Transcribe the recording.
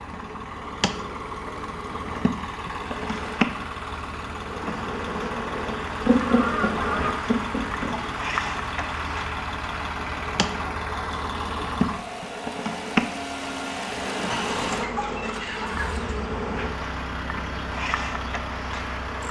(no speech)